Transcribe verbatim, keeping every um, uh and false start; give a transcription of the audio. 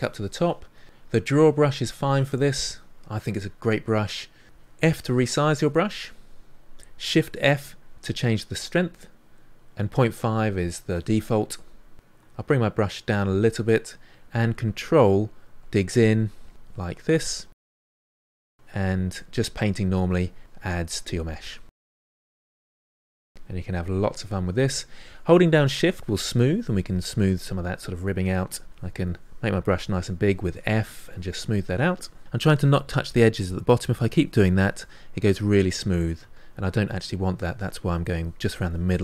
up to the top. The draw brush is fine for this. I think it's a great brush. F to resize your brush. Shift F to change the strength. And zero point five is the default. I'll bring my brush down a little bit, and Control digs in like this, and just painting normally adds to your mesh. And you can have lots of fun with this. Holding down Shift will smooth, and we can smooth some of that sort of ribbing out. I can make my brush nice and big with F and just smooth that out. I'm trying to not touch the edges at the bottom. If I keep doing that, it goes really smooth, and I don't actually want that. That's why I'm going just around the middle.